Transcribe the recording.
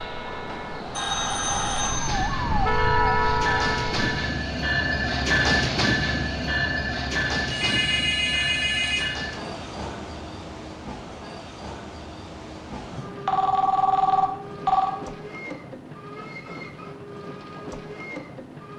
(no speech)